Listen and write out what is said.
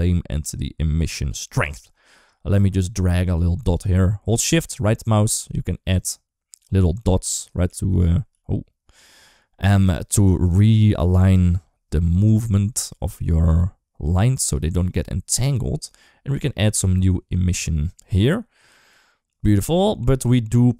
flame entity emission strength. Let me just drag a little dot here. Hold shift, right mouse. You can add little dots, right, to realign the movement of your lines so they don't get entangled. And we can add some new emission here. Beautiful, but we do